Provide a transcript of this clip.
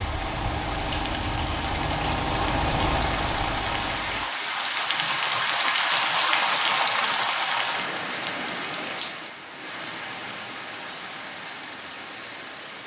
(no speech)